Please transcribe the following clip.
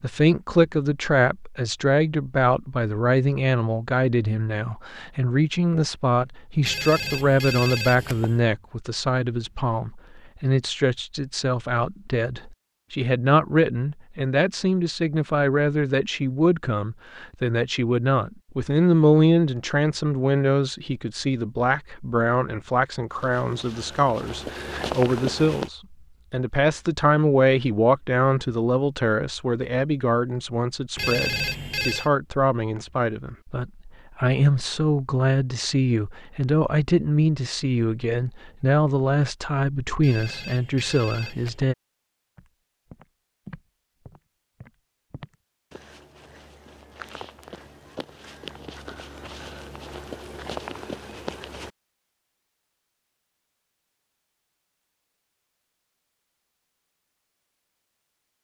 The faint click of the trap, as dragged about by the writhing animal, guided him now, and reaching the spot, he struck the rabbit on the back of the neck with the side of his palm, and it stretched itself out dead. She had not written, and that seemed to signify rather that she would come than that she would not. Within the mullioned and transomed windows he could see the black, brown, and flaxen crowns of the scholars over the sills. And to pass the time away he walked down to the level terrace where the Abbey gardens once had spread, his heart throbbing in spite of him. "But I am so glad to see you, and oh, I didn't mean to see you again, now the last tie between us, Aunt Drusilla, is dead."